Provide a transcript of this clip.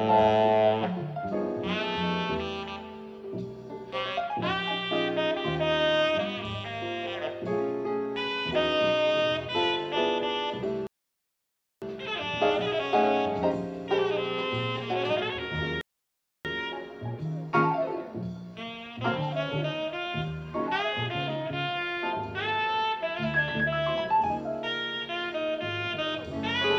(no speech)